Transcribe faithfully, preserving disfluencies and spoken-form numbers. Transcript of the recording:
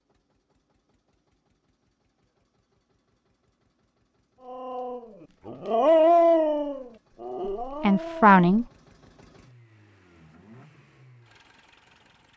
And frowning.